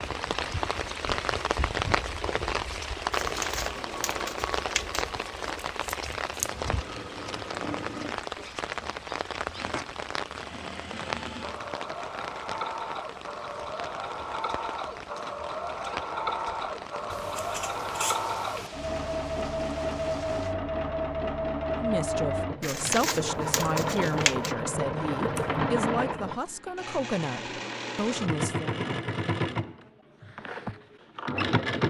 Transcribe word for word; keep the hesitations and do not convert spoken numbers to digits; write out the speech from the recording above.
Mischief, your selfishness, my dear Major, said he, is like the husk on a coconut. Ocean is full.